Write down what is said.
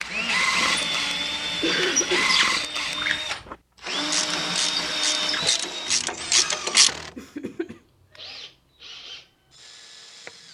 (no speech)